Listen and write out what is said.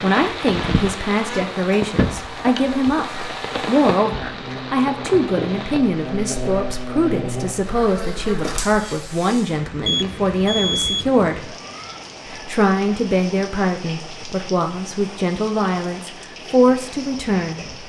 When I think of his past declarations, I give him up. Moreover, I have too good an opinion of Miss Thorpe's prudence to suppose that she would part with one gentleman before the other was secured. Trying to beg their pardon, but was, with gentle violence, forced to return,